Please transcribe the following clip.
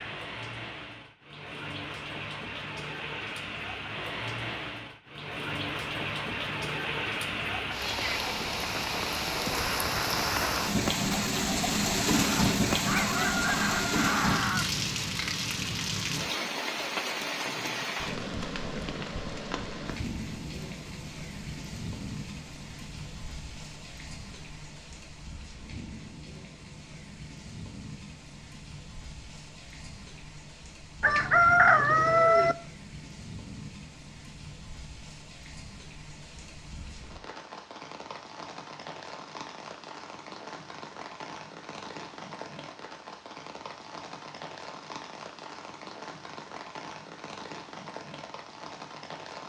(no speech)